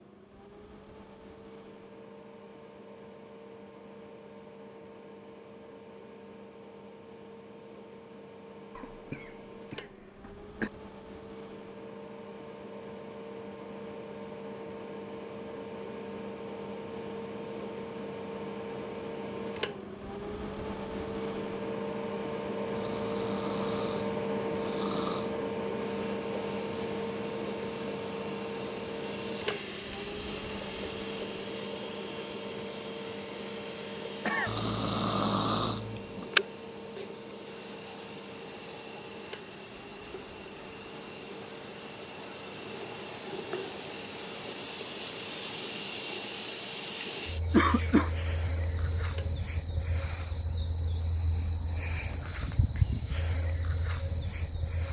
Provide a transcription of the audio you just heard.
(no speech)